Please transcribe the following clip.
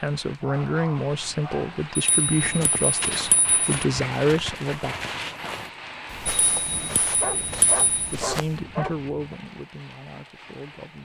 chance of rendering more simple the distribution of justice, were desirous of a balance. It seemed interwoven with the monarchical government.